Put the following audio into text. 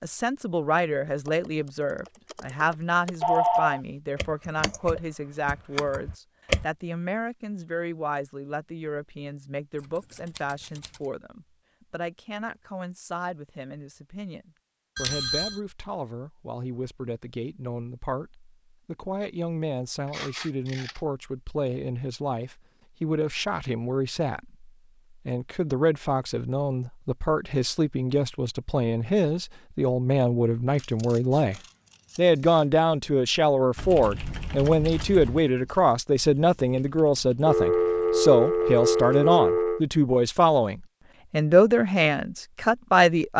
A sensible writer has lately observed, I have not his work by me, therefore cannot quote his exact words, that the Americans very wisely let the Europeans make their books and fashions for them. But I cannot coincide with him in this opinion. For had Bad Rufe Tolliver, while he whispered at the gate, known the part, the quiet young man silently seated in the porch would play in his life, he would have shot him where he sat. And could the Red Fox have known the part his sleeping guest was to play in his, the old man would have knifed him where he lay. They had gone down to a shallower ford, and when they two had waded across, they said nothing and the girl said nothing. So Hale started on, the two boys following. And though their hands, cut by the